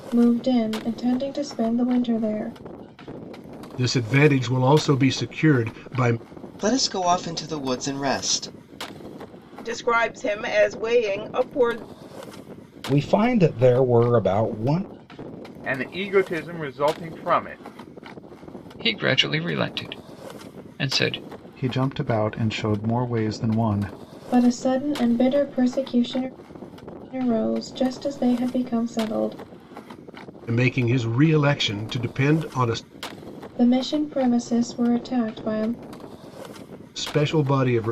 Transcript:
moved in, intending to spend the winter there. This advantage will also be secured by... Let us go off into the woods and rest. Describes him as weighing upward. We find that there were about one... and the egotism resulting from it. He gradually relented, and said... He jumped about and showed more ways than one. But a sudden and bitter persecution arose just as they had become settled. Making his re-election to depend on a... The mission premises were attacked by a special body of